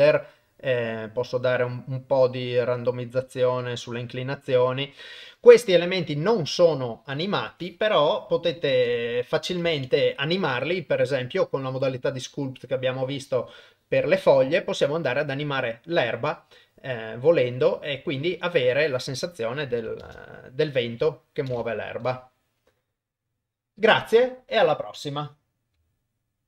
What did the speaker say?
posso dare un po' di randomizzazione sulle inclinazioni. Questi elementi non sono animati, però potete facilmente animarli, per esempio con la modalità di sculpt che abbiamo visto per le foglie, possiamo andare ad animare l'erba volendo e quindi avere la sensazione del vento che muove l'erba. Grazie e alla prossima!